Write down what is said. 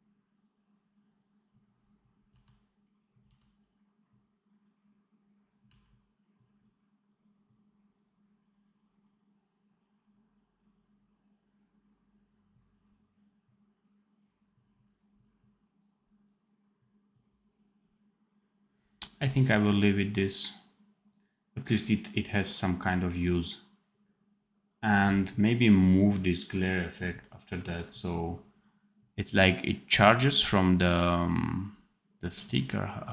I think I will leave it this. At least it has some kind of use. And maybe move this glare effect after that. So it's like it charges from the stick, or